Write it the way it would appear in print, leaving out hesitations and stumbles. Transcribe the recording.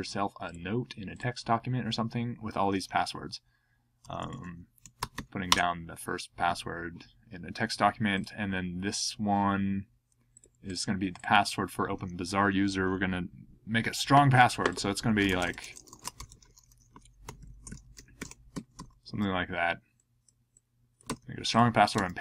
yourself a note in a text document or something with all these passwords. Putting down the first password in the text document, and then this one is going to be the password for OpenBazaar user. We're going to make a strong password, so it's going to be like something like that. Make it a strong password and